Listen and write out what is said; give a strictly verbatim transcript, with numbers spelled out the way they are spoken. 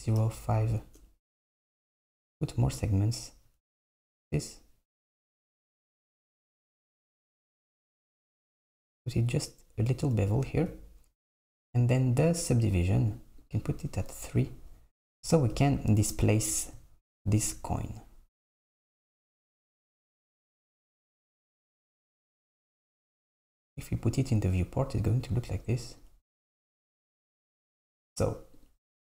zero five. Put more segments. This. Put it just a little bevel here. And then the subdivision, you can put it at three. So we can displace this coin. If we put it in the viewport, it's going to look like this. So